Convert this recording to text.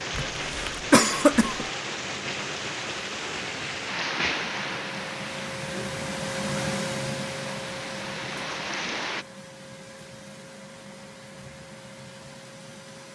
(no speech)